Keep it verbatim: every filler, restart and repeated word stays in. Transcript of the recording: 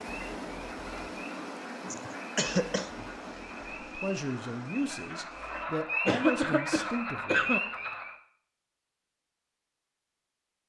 Pleasures are uses that almost instinctively